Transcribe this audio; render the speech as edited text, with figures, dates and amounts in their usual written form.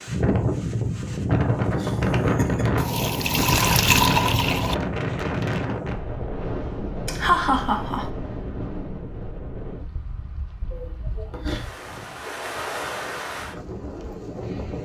Hahaha.